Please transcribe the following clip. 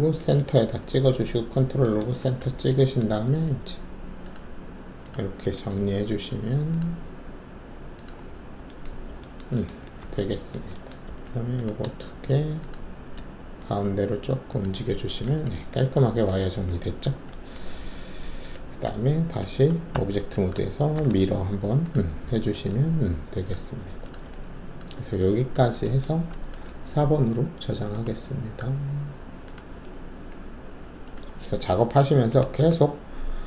센터에다 찍어주시고 컨트롤 누르고 센터 찍으신 다음에 이제 이렇게 정리해 주시면 되겠습니다. 그 다음에 요거 2개 가운데로 조금 움직여 주시면 깔끔하게 와이어 정리됐죠. 그 다음에 다시 오브젝트 모드에서 미러 한번 해주시면 되겠습니다. 그래서 여기까지 해서 4번으로 저장하겠습니다. 그래서 작업하시면서 계속